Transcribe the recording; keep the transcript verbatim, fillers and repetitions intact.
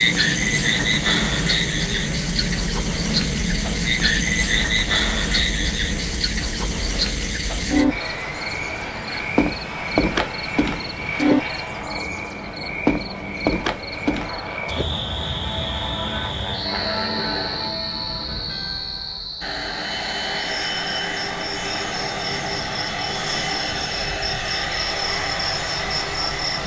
(no speech)